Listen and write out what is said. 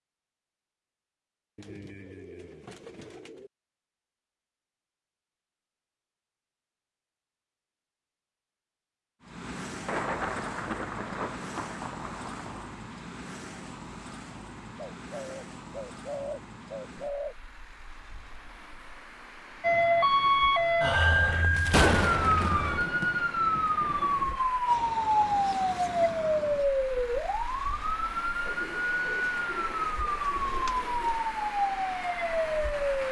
(no speech)